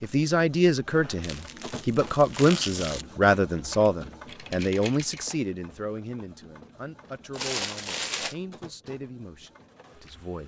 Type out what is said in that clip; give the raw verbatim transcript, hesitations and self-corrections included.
If these ideas occurred to him, he but caught glimpses of rather than saw them, and they only succeeded in throwing him into an unutterable and almost painful state of emotion. It is void.